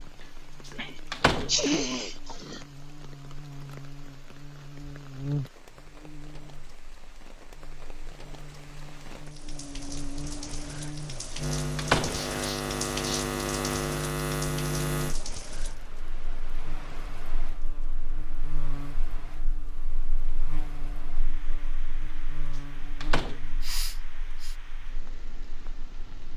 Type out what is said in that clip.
(no speech)